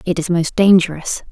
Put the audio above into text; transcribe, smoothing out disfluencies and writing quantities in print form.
It is most dangerous.